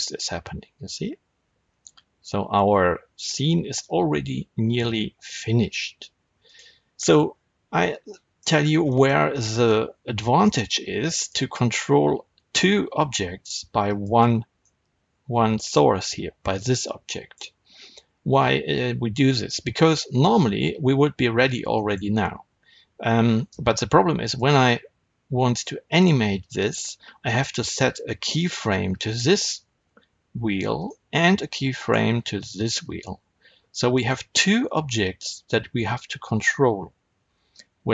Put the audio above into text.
is happening, you see? So our scene is already nearly finished. So I tell you where the advantage is to control two objects by one source here, by this object. Why we do this? Because normally we would be ready already now. But the problem is when I want to animate this, I have to set a keyframe to this wheel and a keyframe to this wheel. So we have two objects that we have to control.